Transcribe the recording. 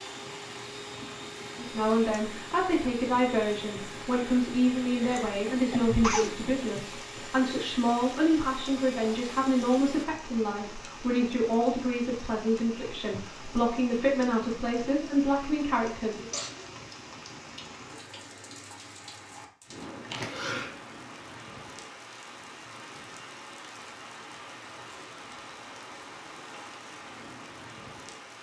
Now and then, as they take a diversion, when it comes easily in their way and there's no hindrance to business, and such small, unimpassioned revenges have an enormous effect in life, running through all degrees of pleasant infliction, blocking the fit men out of places and blackening characters.